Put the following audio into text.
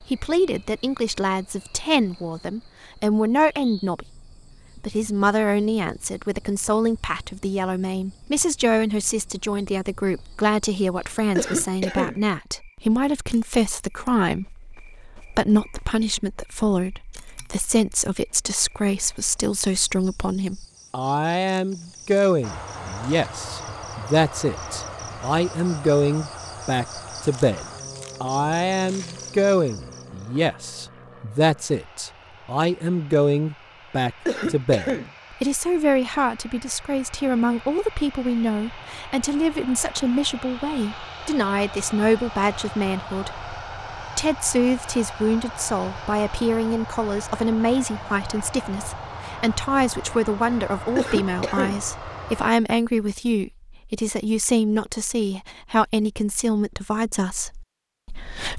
He pleaded that English lads of 10 wore them, and were no end nobby. But his mother only answered with a consoling pat of the yellow mane. Mrs. Joe and her sister joined the other group, glad to hear what Franz was saying about Nat. He might have confessed the crime, but not the punishment that followed. The sense of its disgrace was still so strong upon him. I am going. Yes, that's it. I am going back to bed. I am going. Yes, that's it. I am going back to bed. It is so very hard to be disgraced here among all the people we know, and to live in such a miserable way, denied this noble badge of manhood. Ted soothed his wounded soul by appearing in collars of an amazing height and stiffness, and ties which were the wonder of all female eyes. If I am angry with you, it is that you seem not to see how any concealment divides us.